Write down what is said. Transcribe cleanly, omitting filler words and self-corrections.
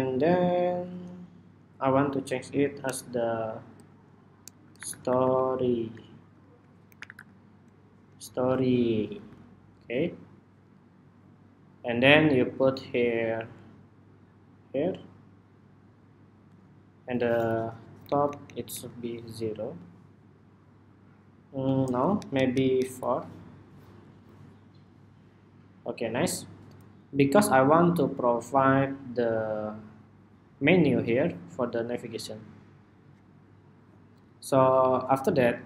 and then I want to change it as the story. Okay, and then you put here, and the top it should be 0. No, maybe 4. Okay, nice. Because I want to provide the menu here for the navigation. So after that,